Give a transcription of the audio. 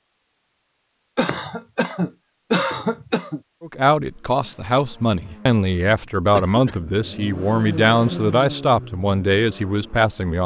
Broke out, it cost the house money. Finally, after about a month of this, he wore me down so that I stopped him one day as he was passing me